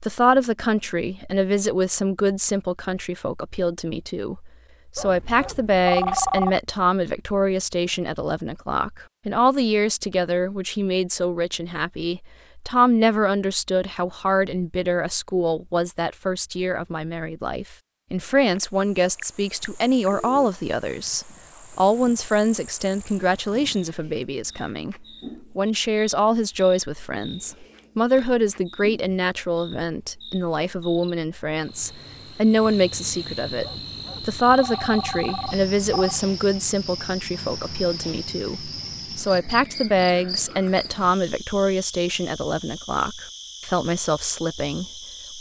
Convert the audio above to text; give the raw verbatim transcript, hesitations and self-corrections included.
The thought of the country and a visit with some good, simple country folk appealed to me too. So I packed the bags and met Tom at Victoria Station at eleven o'clock. In all the years together, which he made so rich and happy, Tom never understood how hard and bitter a school was that first year of my married life. In France, one guest speaks to any or all of the others. All one's friends extend congratulations if a baby is coming. One shares all his joys with friends. Motherhood is the great and natural event in the life of a woman in France, and no one makes a secret of it. The thought of the country and a visit with some good, simple country folk appealed to me too. So I packed the bags and met Tom at Victoria Station at eleven o'clock. I felt myself slipping.